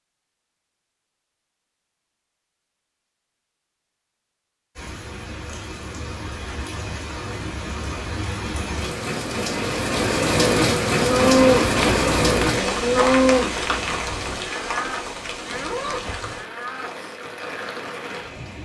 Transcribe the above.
(no speech)